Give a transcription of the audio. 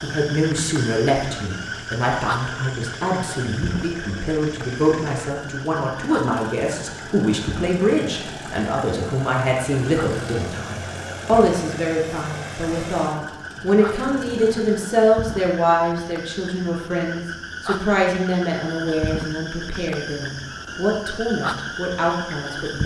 had no sooner left me than I found I was absolutely compelled to devote myself to one or two of my guests who wished to play bridge, and others of whom I had seen little at dinner time. All this is very fine, but withal, when it comes either to themselves, their wives, their children, or friends, surprising them at unawares and unprepared them, what torment, what outcries, what